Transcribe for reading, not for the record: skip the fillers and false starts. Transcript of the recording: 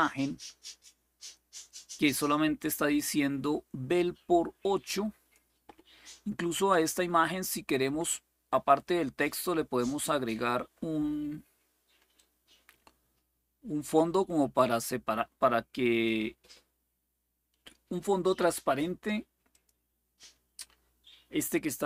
imagen que solamente está diciendo Bell por 8. Incluso a esta imagen, si queremos, aparte del texto, le podemos agregar un fondo como para separar, para que un fondo transparente, este que está